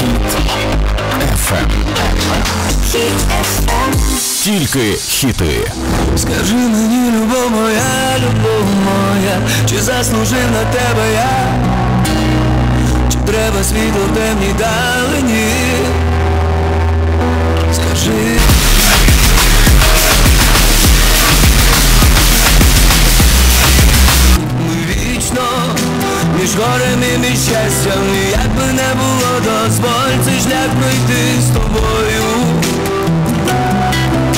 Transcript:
Тільки хіти. Скажи мені, любов моя, чи заслужив на тебе я? Чи треба світло в темній далині? Скажи. Ми вічно між горем і між щастям, як би не було, дозволь цей шлях пройти з тобою.